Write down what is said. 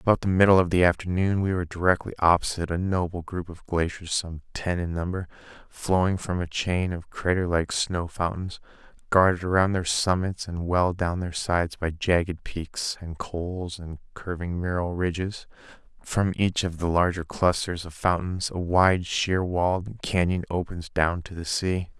About the middle of the afternoon, we were directly opposite a noble group of glaciers, some 10 in number, flowing from a chain of crater-like snow fountains, guarded around their summits and well down their sides by jagged peaks and cols and curving mural ridges. From each of the larger clusters of fountains, a wide, sheer-walled canyon opens down to the sea.